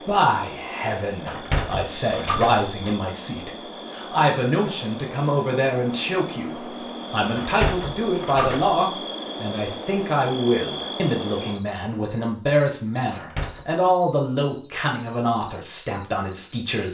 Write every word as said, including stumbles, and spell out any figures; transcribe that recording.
"By heaven," I said, rising in my seat, "I've a notion to come over there and choke you. I'm entitled to do it by the law, and I think I will." A timid-looking man with an embarrassed manner and all the low cunning of an author stamped on his features